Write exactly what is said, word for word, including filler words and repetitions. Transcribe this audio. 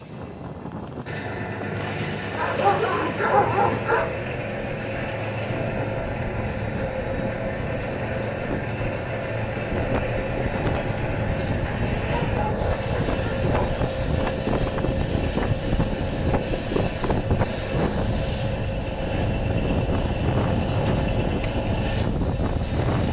(no speech)